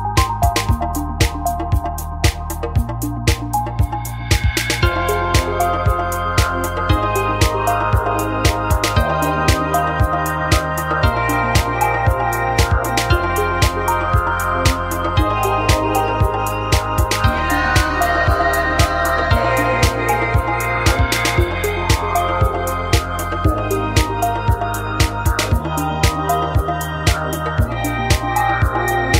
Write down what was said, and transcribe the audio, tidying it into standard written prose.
(no speech)